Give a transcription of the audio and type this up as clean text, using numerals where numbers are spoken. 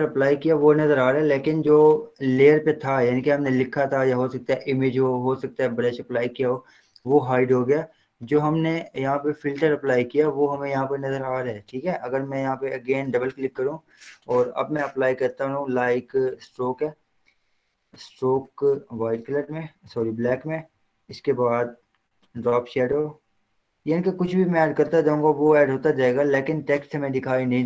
Apply किया वो नज़र आ रहा है, लेकिन जो लेयर पे था यानी कि हमने लिखा था या हो सकता है इमेज हो सकता है ब्रश अप्लाई किया हो, वो हाइड हो गया। जो हमने यहाँ पे फिल्टर अप्लाई किया वो हमें यहाँ पे नज़र आ रहा है। ठीक है, अगर मैं यहाँ पे अगेन डबल क्लिक करूँ और अब मैं अप्लाई करता हूँ लाइक स्ट्रोक है, स्ट्रोक वाइट कलर में सॉरी ब्लैक में, इसके बाद ड्रॉप शेडो, यानी कि कुछ भी मैं ऐड करता जाऊँगा वो ऐड होता जाएगा, लेकिन टेक्स्ट में दिखाई नहीं